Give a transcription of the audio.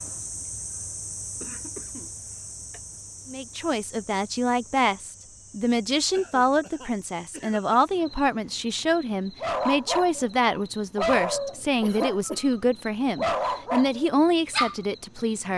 Make choice of that you like best. The magician followed the princess, and of all the apartments she showed him, made choice of that which was the worst, saying that it was too good for him, and that he only accepted it to please her.